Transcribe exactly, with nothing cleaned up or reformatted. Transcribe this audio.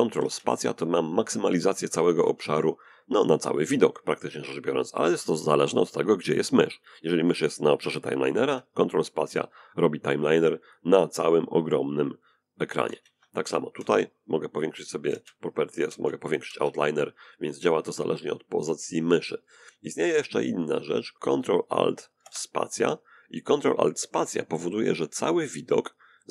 Ctrl spacja to mam maksymalizację całego obszaru, no na cały widok praktycznie rzecz biorąc, ale jest to zależne od tego, gdzie jest mysz. Jeżeli mysz jest na obszarze timelinera, Ctrl spacja robi timeliner na całym ogromnym ekranie. Tak samo tutaj mogę powiększyć sobie properties, mogę powiększyć outliner, więc działa to zależnie od pozycji myszy. Istnieje jeszcze inna rzecz, Ctrl alt spacja i Ctrl alt spacja powoduje, że cały widok